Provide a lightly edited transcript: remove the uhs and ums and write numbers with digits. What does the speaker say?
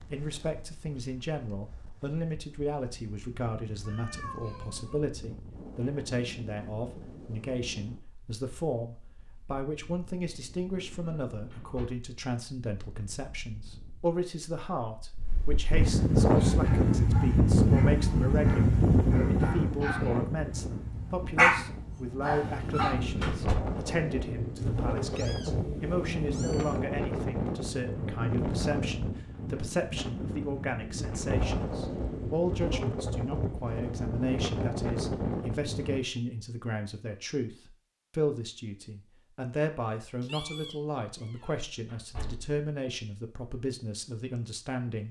In respect to things in general, unlimited reality was regarded as the matter of all possibility, the limitation thereof, negation, as the form by which one thing is distinguished from another according to transcendental conceptions. Or it is the heart, which hastens or slackens its beats, or makes them irregular, or enfeebles or augments them. Populace, with loud acclamations, attended him to the palace gate. Emotion is no longer anything but a certain kind of perception, the perception of the organic sensations. All judgments do not require examination, that is, investigation into the grounds of their truth. Fill this duty, and thereby throw not a little light on the question as to the determination of the proper business of the understanding.